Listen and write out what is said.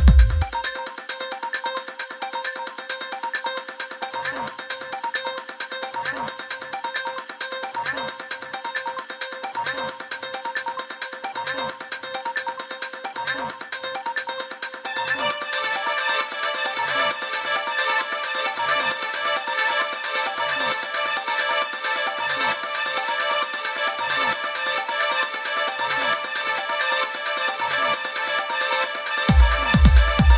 (no speech)